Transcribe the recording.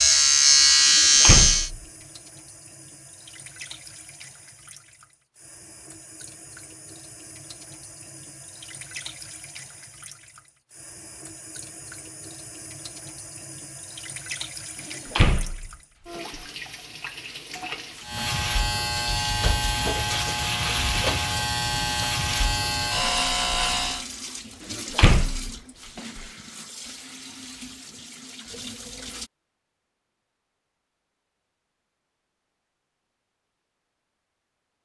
(no speech)